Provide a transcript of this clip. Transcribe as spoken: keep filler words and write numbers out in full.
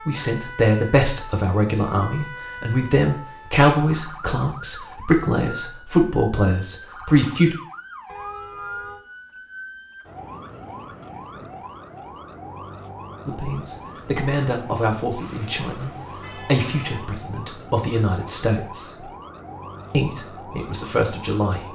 We sent there the best of our regular army, and with them cowboys, clerks, bricklayers, football players, three future... Philippines, the commander of our forces in China, a future president of the United States. It was the first of July,